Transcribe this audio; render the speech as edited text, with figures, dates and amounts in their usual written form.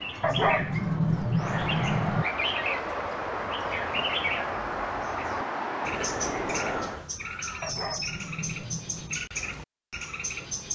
(no speech)